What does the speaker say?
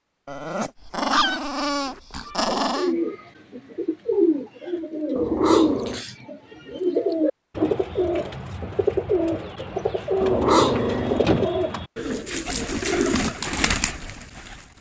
(no speech)